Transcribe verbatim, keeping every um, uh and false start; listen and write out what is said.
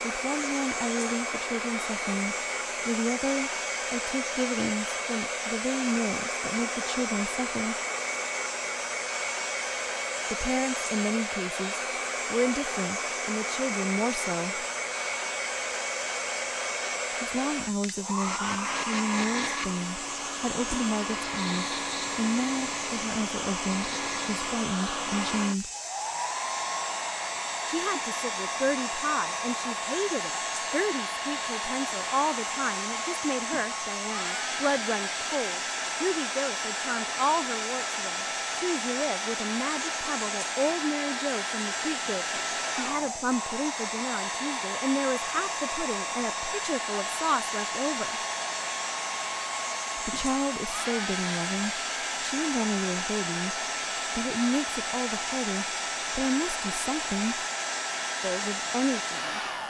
With one hand I relieve the children's suffering, with the other I take dividends from the very mills that make the children suffer. The parents, in many cases, were indifferent, and the children more so. These long hours of misery when the mills band had opened Margaret's eyes, and now that her eyes were opened, she was frightened and ashamed. She had to sit with Gertie Pye, and she hated it. Gertie squeaked her pencil all the time, and it just made her, Diana, blood run cold. Ruby Gillis had charmed all her warts away. Susie lived with a magic pebble that old Mary Jo from the creek gave her. She had a plum pudding for dinner on Tuesday, and there was half the pudding and a pitcher full of sauce left over. The child is so good and loving. She is only a little baby, but it makes it all the harder. But I must do something. There was anything.